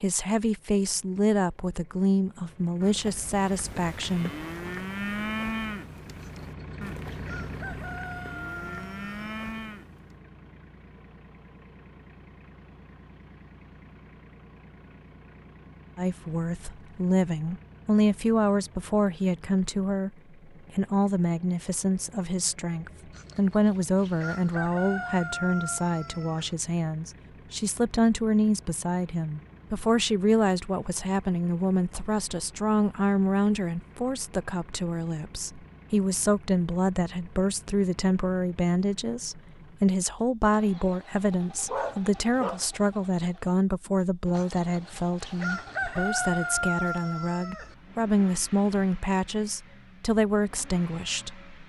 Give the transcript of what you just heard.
His heavy face lit up with a gleam of malicious satisfaction. Life worth living. Only a few hours before he had come to her in all the magnificence of his strength, and when it was over and Raoul had turned aside to wash his hands, she slipped onto her knees beside him. Before she realized what was happening, the woman thrust a strong arm round her and forced the cup to her lips. He was soaked in blood that had burst through the temporary bandages, and his whole body bore evidence of the terrible struggle that had gone before the blow that had felled him. Bursts that had scattered on the rug, rubbing the smoldering patches till they were extinguished.